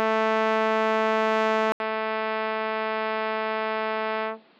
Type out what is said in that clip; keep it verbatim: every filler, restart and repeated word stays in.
(no speech)